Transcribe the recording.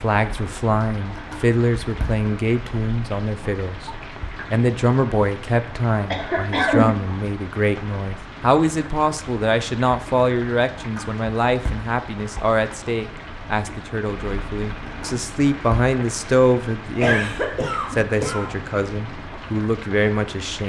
Flags were flying, fiddlers were playing gay tunes on their fiddles, and the drummer boy kept time on his drum and made a great noise. "How is it possible that I should not follow your directions when my life and happiness are at stake?" asked the turtle joyfully. "It's asleep behind the stove at the inn," said thy soldier cousin, who looked very much ashamed.